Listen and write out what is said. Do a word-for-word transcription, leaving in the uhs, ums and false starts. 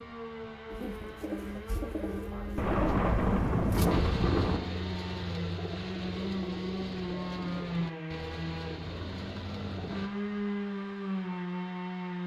(no speech)